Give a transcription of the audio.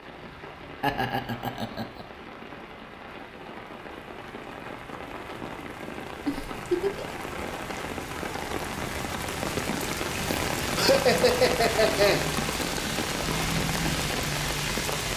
(no speech)